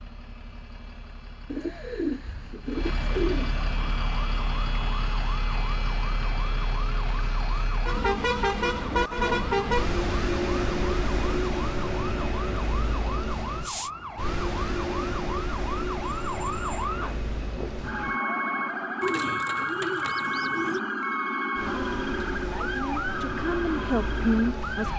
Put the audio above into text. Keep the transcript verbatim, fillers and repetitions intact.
Help him as